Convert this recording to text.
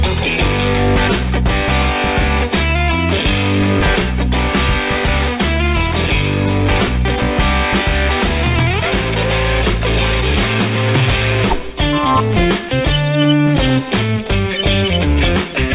(no speech)